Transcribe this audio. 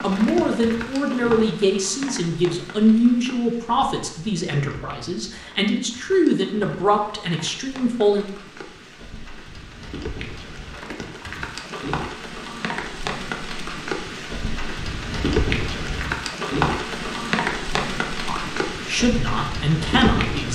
A more than ordinarily gay season gives unusual profits to these enterprises, and it's true that an abrupt and extreme fall in... should not and cannot